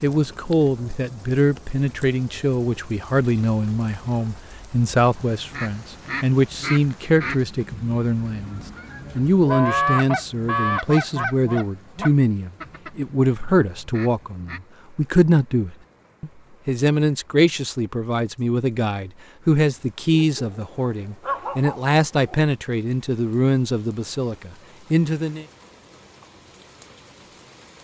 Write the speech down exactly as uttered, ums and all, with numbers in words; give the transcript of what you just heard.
It was cold with that bitter, penetrating chill which we hardly know in my home in southwest France, and which seemed characteristic of northern lands. And you will understand, sir, that in places where there were too many of them, it would have hurt us to walk on them. We could not do it. His Eminence graciously provides me with a guide who has the keys of the hoarding, and at last I penetrate into the ruins of the basilica, into the...